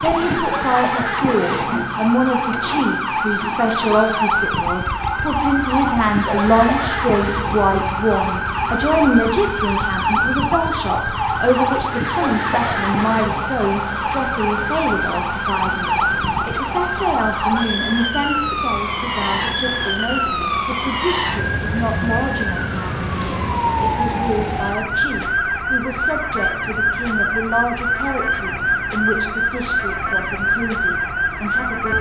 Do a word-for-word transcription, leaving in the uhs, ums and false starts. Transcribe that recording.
Called Seward, and one of the chiefs, whose special office it was, put into his hand a long, straight, white wand. Adjoining the gypsy encampment was a doll shop, over which the cunning freshman Myra Stone, dressed as a sailor doll, presided. It was Saturday afternoon, and the Centre for Gay's Bazaar had just been opened, but the district was not large enough to have many men. It was ruled by a chief, who was subject to the king of the larger territory in which the district was included. And have a good